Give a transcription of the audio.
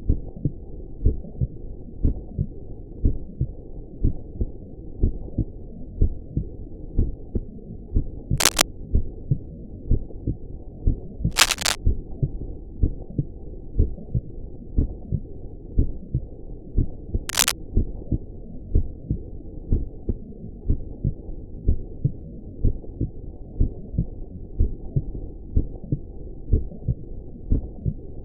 (no speech)